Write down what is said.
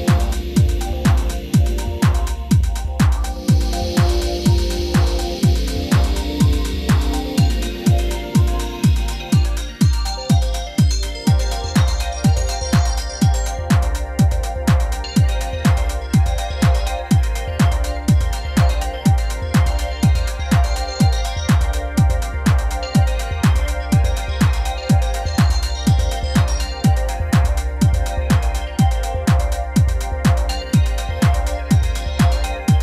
(no speech)